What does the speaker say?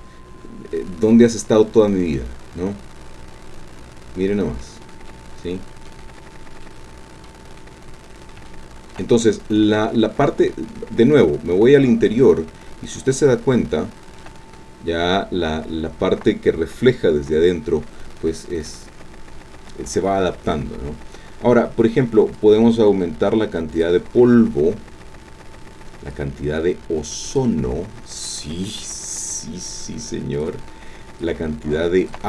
¿dónde has estado toda mi vida? ¿No? Miren nomás, ¿sí? Entonces, la parte, de nuevo, me voy al interior, y si usted se da cuenta, ya la parte que refleja desde adentro, pues se va adaptando, ¿no? Ahora, por ejemplo, podemos aumentar la cantidad de polvo, la cantidad de ozono, sí señor, la cantidad de